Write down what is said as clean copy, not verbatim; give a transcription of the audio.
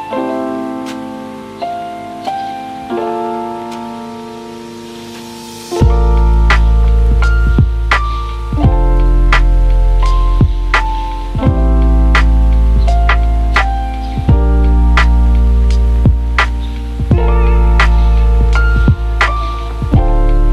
(no speech)